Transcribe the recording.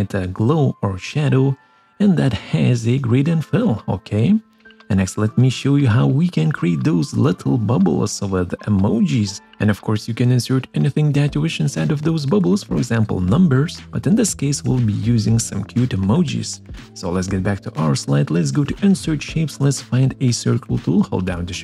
a glow or shadow, and that has a gradient fill, okay? And next, let me show you how we can create those little bubbles with emojis. And of course, you can insert anything that you wish inside of those bubbles, for example, numbers, but in this case, we'll be using some cute emojis. So let's get back to our slide. Let's go to Insert Shapes. Let's find a circle tool, hold down the